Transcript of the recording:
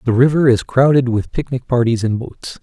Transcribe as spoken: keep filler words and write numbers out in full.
The river is crowded with picnic parties and boats.